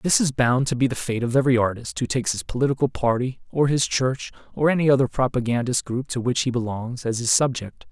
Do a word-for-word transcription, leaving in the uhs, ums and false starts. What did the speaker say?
This is bound to be the fate of every artist who takes his political party or his church or any other propagandist group to which he belongs as his subject.